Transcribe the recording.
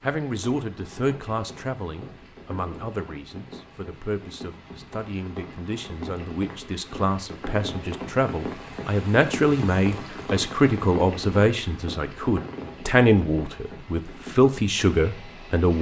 Having resorted to third-class travelling, among other reasons, for the purpose of studying the conditions under which this class of passengers travel, I have naturally made as critical observations as I could. Tannin water, with filthy sugar and a